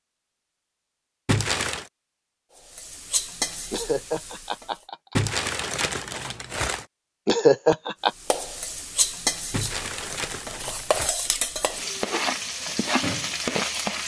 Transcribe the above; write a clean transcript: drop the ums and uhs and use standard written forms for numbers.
(no speech)